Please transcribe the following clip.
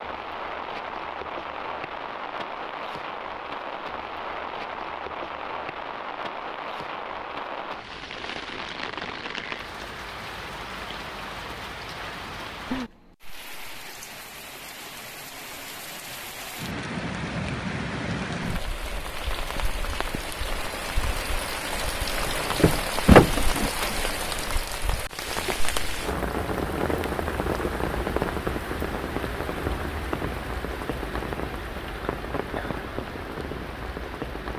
(no speech)